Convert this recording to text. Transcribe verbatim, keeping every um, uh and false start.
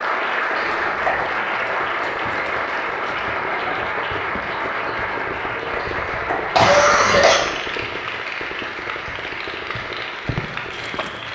(no speech)